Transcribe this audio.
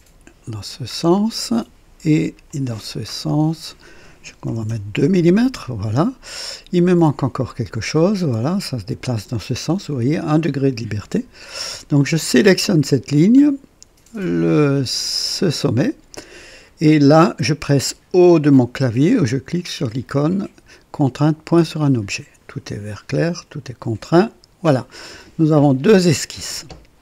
dans ce sens et dans ce sens. On va mettre 2 mm, voilà. Il me manque encore quelque chose, voilà, ça se déplace dans ce sens, vous voyez, 1 degré de liberté. Donc je sélectionne cette ligne, ce sommet, et là je presse haut de mon clavier, je clique sur l'icône contrainte point sur un objet. Tout est vert clair, tout est contraint, voilà. Nous avons 2 esquisses.